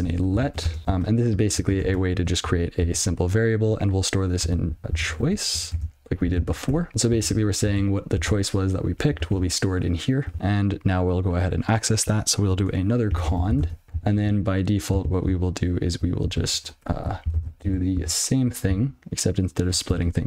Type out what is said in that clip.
a let, and this is basically a way to just create a simple variable, and we'll store this in a choice like we did before. So basically we're saying what the choice was that we picked will be stored in here, and now we'll go ahead and access that. So we'll do another cond, and then by default what we will do is we will just do the same thing, except instead of splitting things